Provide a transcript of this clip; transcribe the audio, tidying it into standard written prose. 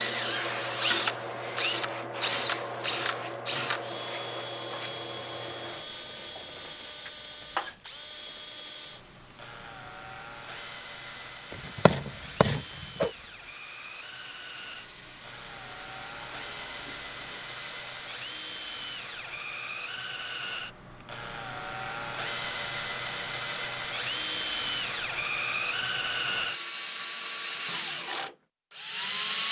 (no speech)